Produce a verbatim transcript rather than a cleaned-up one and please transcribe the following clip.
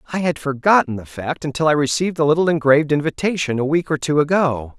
I had forgotten the fact until I received the little engraved invitation a week or two ago.